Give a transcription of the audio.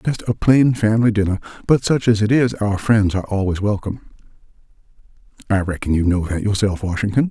Just a plain family dinner, but such as it is, our friends are always welcome. I reckon you know that yourself, Washington.